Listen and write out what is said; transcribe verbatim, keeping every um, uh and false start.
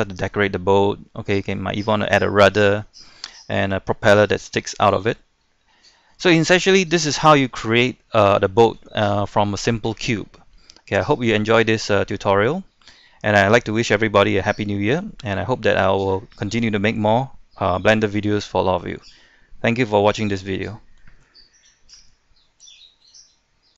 to decorate the boat. Okay, you can might even want to add a rudder and a propeller that sticks out of it. So essentially, this is how you create uh, the boat uh, from a simple cube. Okay, I hope you enjoyed this uh, tutorial, and I'd like to wish everybody a happy new year, and I hope that I will continue to make more uh, Blender videos for all of you. Thank you for watching this video.